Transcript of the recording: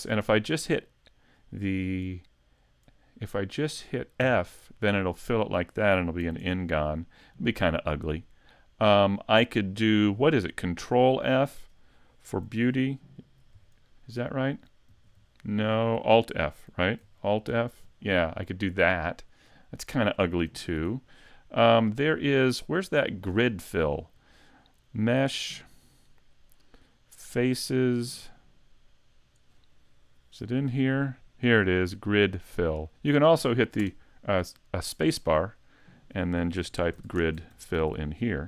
And if I just hit F, then it'll fill it like that, and it'll be an n-gon. It'll be kind of ugly. I could do, what is it, Control F for beauty. Is that right? No, Alt F, right? Alt F. Yeah, I could do that. That's kind of ugly too. Where's that grid fill? Mesh, faces. Is it in here? Here it is, grid fill. You can also hit the space bar and then just type grid fill in here.